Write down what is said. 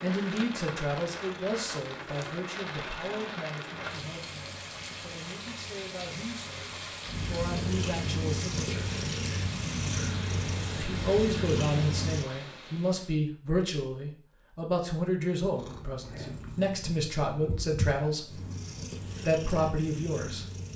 And indeed, said Travis, it was sold by virtue of the power of management he held in it. But I needn't say about him, sir, or on whose actual signature. He always goes on in the same way. He must be, virtually, about 200 years old at present. Next to Miss Trotwood, said Traddles, that property of yours.